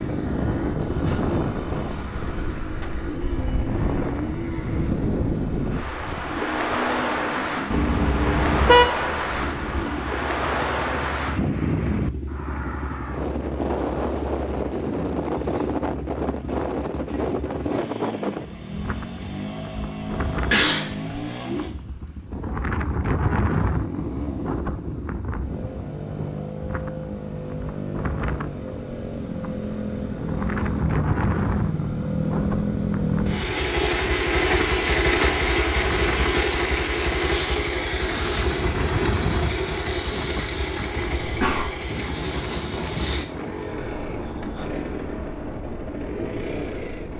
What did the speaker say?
(no speech)